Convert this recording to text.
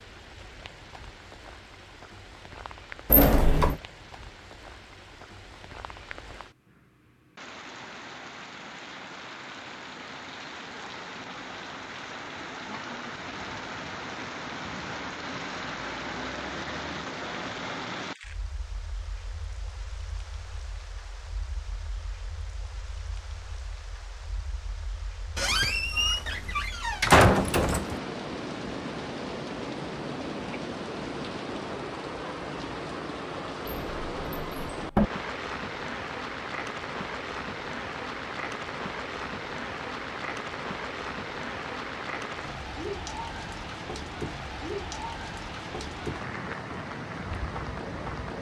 (no speech)